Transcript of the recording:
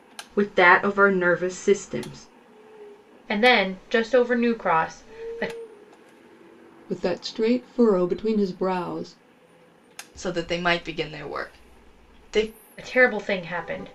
with that of our nervous systems. And then, just over New Cross, with that straight furrow between his brows, so that they might begin their work, a terrible thing happened.